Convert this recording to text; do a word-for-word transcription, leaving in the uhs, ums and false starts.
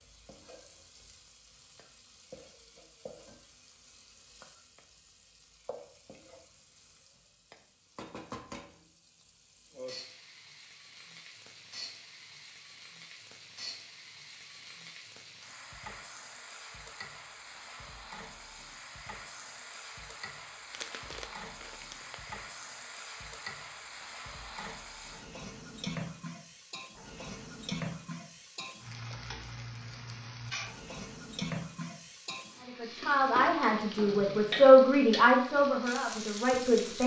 The child I had to do with was so greedy, I'd sober her up with a right good spanking.